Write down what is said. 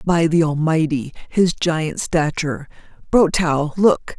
by the Almighty, his giant stature. Bro Tao, look,